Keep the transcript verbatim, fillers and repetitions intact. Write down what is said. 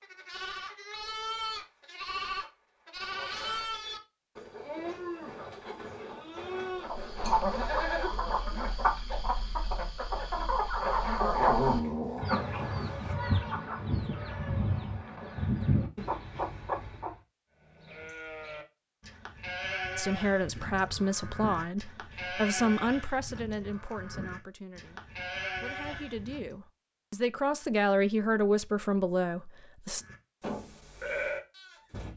Inheritance perhaps misapplied, of some unprecedented importance and opportunity. What have you to do? As they crossed the gallery, he heard a whisper from below. The